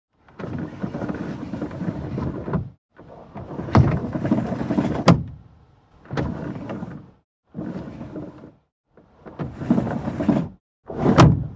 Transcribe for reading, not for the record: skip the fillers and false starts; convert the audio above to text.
(no speech)